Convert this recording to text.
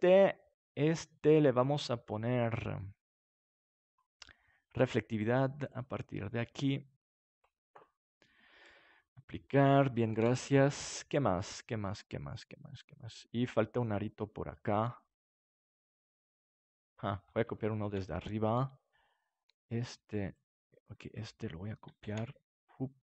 le vamos a poner reflectividad a partir de aquí. Aplicar, bien, gracias. ¿Qué más? Y falta un arito por acá. Voy a copiar uno desde arriba. Ok, lo voy a copiar.